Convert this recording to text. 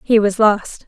He was lost.